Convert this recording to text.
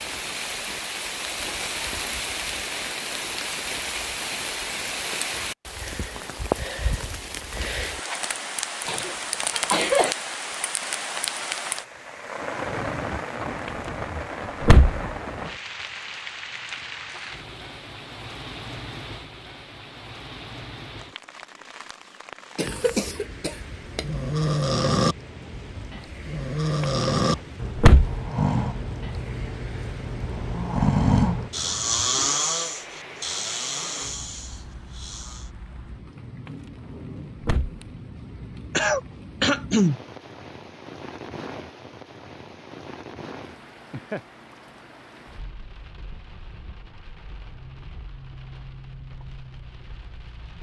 (no speech)